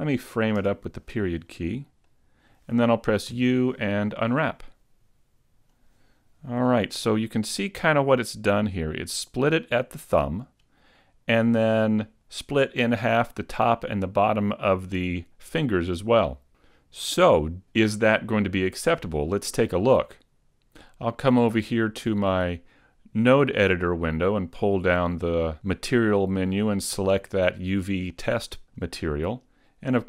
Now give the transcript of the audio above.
Let me frame it up with the period key, and then I'll press U and unwrap. All right, so you can see kind of what it's done here. It's split it at the thumb, and then split in half the top and the bottom of the fingers as well. So, is that going to be acceptable? Let's take a look. I'll come over here to my node editor window and pull down the material menu and select that UV test material. And of